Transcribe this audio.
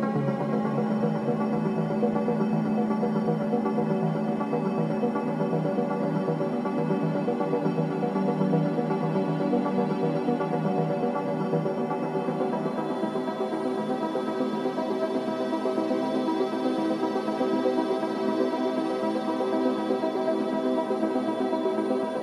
(no speech)